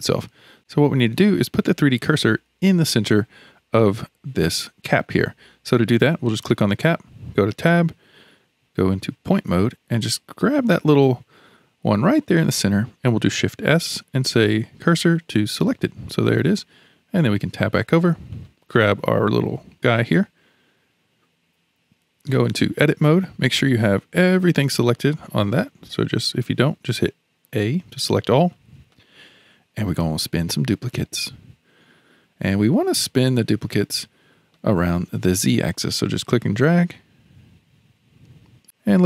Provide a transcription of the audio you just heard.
itself. So what we need to do is put the 3D cursor in the center of this cap here. So to do that, we'll just click on the cap, go to tab, go into point mode, and just grab that little one right there in the center, and we'll do Shift S and say cursor to selected. So there it is. And then we can tab back over, grab our little guy here, go into edit mode, make sure you have everything selected on that. So just, if you don't, just hit A to select all. And we're going to spin some duplicates. And we want to spin the duplicates around the Z axis. So just click and drag.